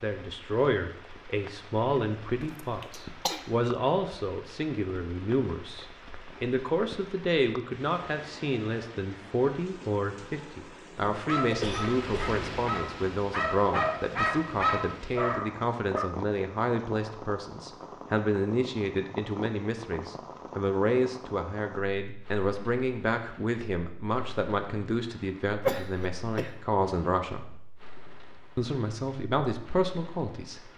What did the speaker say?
Their destroyer, a small and pretty fox, was also singularly numerous. In the course of the day we could not have seen less than 40 or 50. Our Freemasons knew from correspondence with those abroad that Bezúkhov had obtained the confidence of many highly placed persons, had been initiated into many mysteries, had been raised to a higher grade, and was bringing back with him much that might conduce to the advantage of the Masonic cause in Russia. I concern myself about his personal qualities,